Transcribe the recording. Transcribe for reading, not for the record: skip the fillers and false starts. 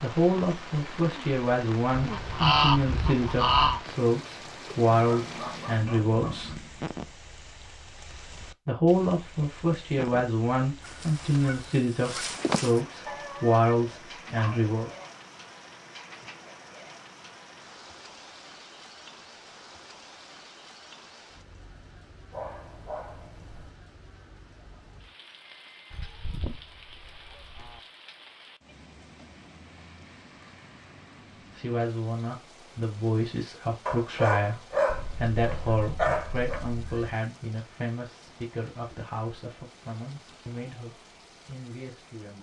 The whole of the first year was one continual series of strokes, quarrels, and revolts. The whole of the first year was one continual series of strokes, quarrels, and revolts. She was one of the voices of Brookshire, and that her great-uncle had been a famous Speaker of the House of Commons, who made her envious to them.